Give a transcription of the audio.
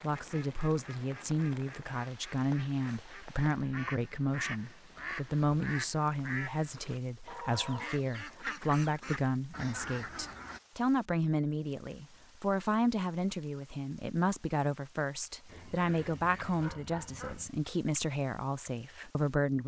Locksley deposed that he had seen you leave the cottage, gun in hand, apparently in great commotion. That the moment you saw him, you hesitated, as from fear, flung back the gun, and escaped. Tell not bring him in immediately, for if I am to have an interview with him, it must be got over first, that I may go back home to the justices and keep Mr. Hare all safe, overburdened